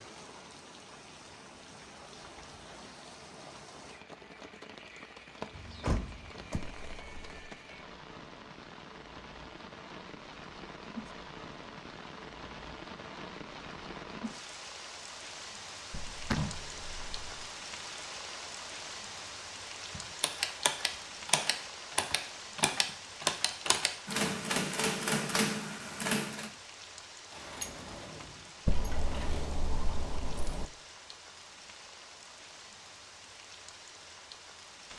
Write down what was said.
(no speech)